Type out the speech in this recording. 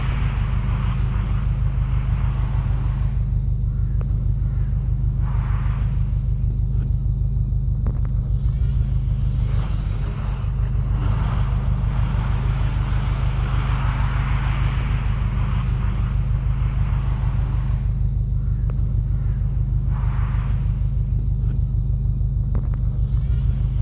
(no speech)